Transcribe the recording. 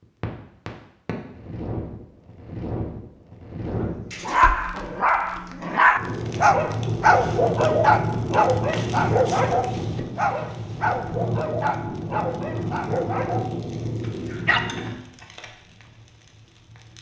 (no speech)